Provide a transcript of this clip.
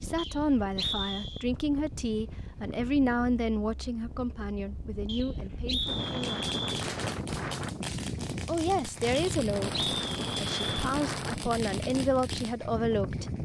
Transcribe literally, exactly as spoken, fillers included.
She sat on by the fire, drinking her tea, and every now and then watching her companion with a new and painful curiosity. Oh yes, there is a note, as she pounced upon an envelope she had overlooked.